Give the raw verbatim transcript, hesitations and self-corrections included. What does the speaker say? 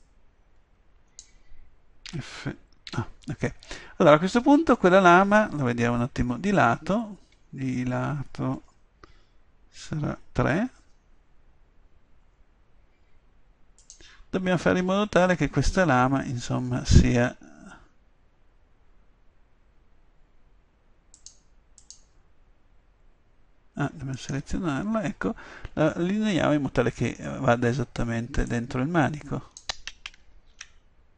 F... ah, ok. Allora a questo punto quella lama la vediamo un attimo di lato, di lato sarà tre. Dobbiamo fare in modo tale che questa lama insomma sia ah, dobbiamo selezionarla, ecco, la allineiamo in modo tale che vada esattamente dentro il manico.